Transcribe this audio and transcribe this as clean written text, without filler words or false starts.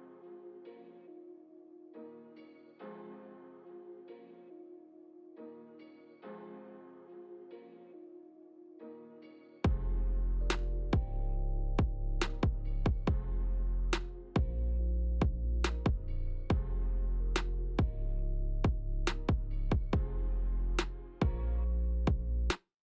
(no speech)